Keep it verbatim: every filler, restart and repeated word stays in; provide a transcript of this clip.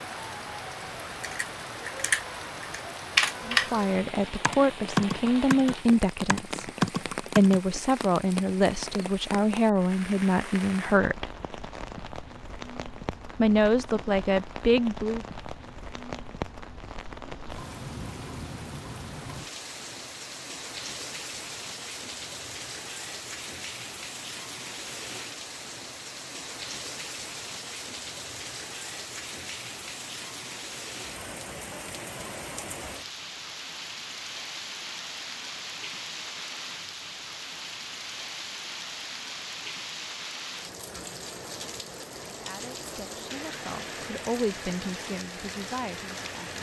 Inquired at the court of some kingdom in decadence, and there were several in her list of which our heroine had not even heard. My nose looked like a big blue... that she herself had always been consumed with the desire to look at